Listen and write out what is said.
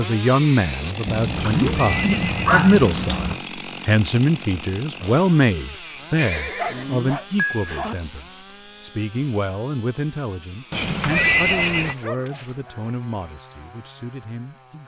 was a young man of about 25, of middle size, handsome in features, well-made, fair, of an equable temper, speaking well and with intelligence, and uttering his words with a tone of modesty which suited him